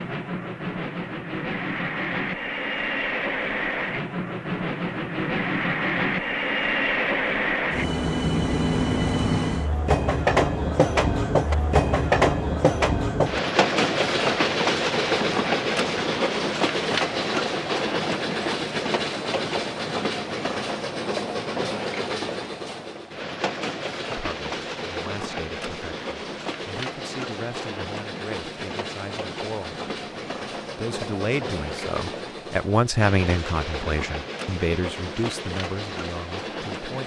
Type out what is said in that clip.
Those who delayed doing so, at once having it in contemplation, invaders reduced the numbers of the army to a point